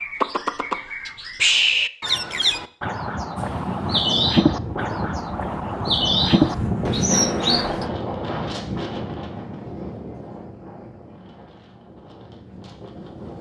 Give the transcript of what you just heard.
(no speech)